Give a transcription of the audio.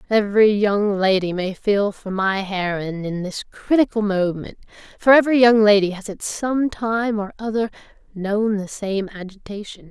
Every young lady may feel for my heroine in this critical moment, for every young lady has at some time or other known the same agitation.